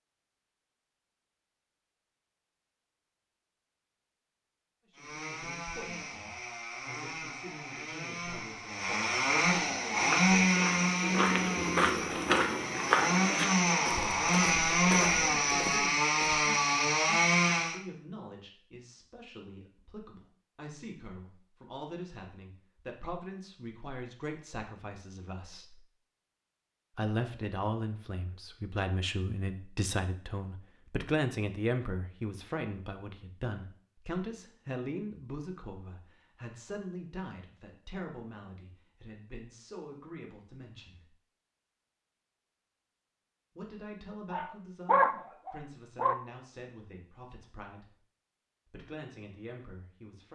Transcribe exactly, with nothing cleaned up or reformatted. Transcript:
of knowledge is specially applicable. I see, Colonel, from all that is happening, that Providence requires great sacrifices of us. I left it all in flames, replied Michaud in a decided tone, but glancing at the Emperor, he was frightened by what he had done. Countess Helene Bezukhova had suddenly died of that terrible malady it had been so agreeable to mention. What did I tell about Kutuzov? Prince Vasily now said with a prophet's pride. But glancing at the Emperor, he was frightened.